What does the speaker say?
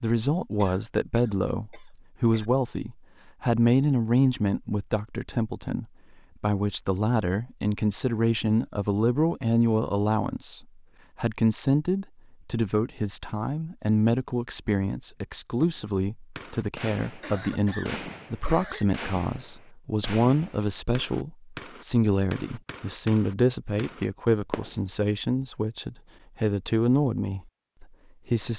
The result was that Bedloe, who was wealthy, had made an arrangement with Dr. Templeton, by which the latter, in consideration of a liberal annual allowance, had consented to devote his time and medical experience exclusively to the care of the invalid. The proximate cause was one of especial singularity. This seemed to dissipate the equivocal sensations which had hitherto annoyed me. He